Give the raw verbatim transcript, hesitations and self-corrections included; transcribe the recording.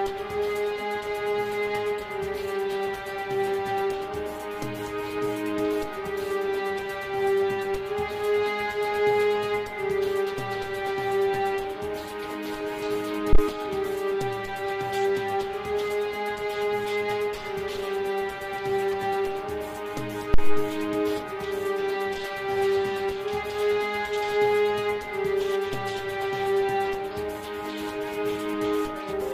(no speech)